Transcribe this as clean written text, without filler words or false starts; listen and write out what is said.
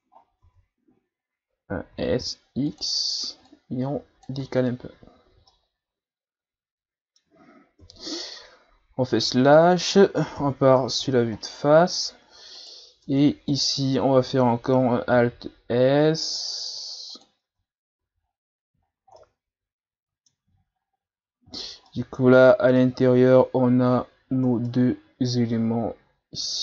un SX et on décale un peu. On fait slash, on part sur la vue de face et ici on va faire encore un Alt S. Du coup là à l'intérieur on a nos deux éléments ici.